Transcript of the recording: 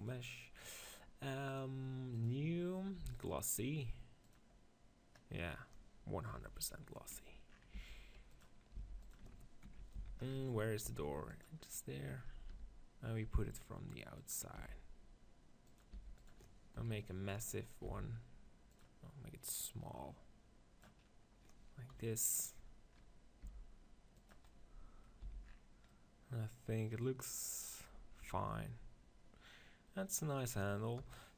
mesh. New glossy. Yeah, 100% glossy. Where is the door? Just there. And we put it from the outside. I'll make a massive one. I'll make it small. Like this. I think it looks fine. That's a nice handle.